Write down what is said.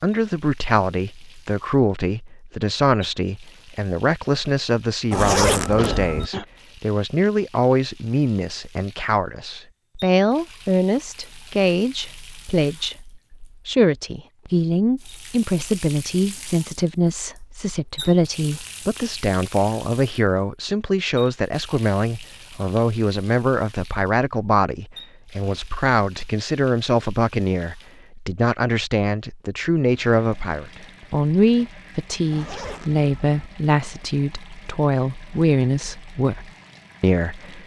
Under the brutality, the cruelty, the dishonesty, and the recklessness of the sea robbers of those days, there was nearly always meanness and cowardice. Bail, earnest, gage, pledge. Surety, feeling, impressibility, sensitiveness, susceptibility. But this downfall of a hero simply shows that Esquemeling, although he was a member of the piratical body and was proud to consider himself a buccaneer, did not understand the true nature of a pirate. Ennui, fatigue, labor, lassitude, toil, weariness, work.